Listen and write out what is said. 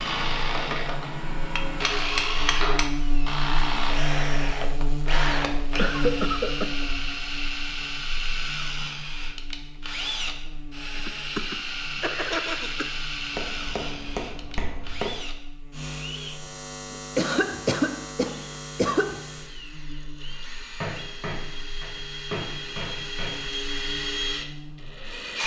(no speech)